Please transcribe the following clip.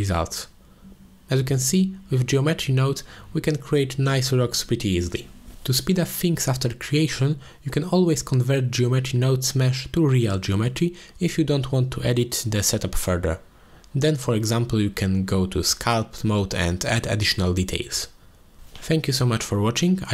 results. As you can see, with geometry nodes we can create nice rocks pretty easily. To speed up things after creation, you can always convert geometry nodes mesh to real geometry if you don't want to edit the setup further. Then, for example, you can go to sculpt mode and add additional details. Thank you so much for watching.